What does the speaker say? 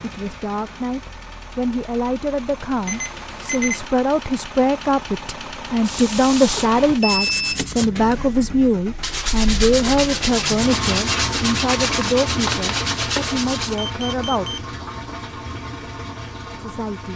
It was dark night when he alighted at the khan, so he spread out his prayer carpet and took down the saddlebags from the back of his mule and gave her with her furniture in charge of the doorkeeper that he might walk her about. Society.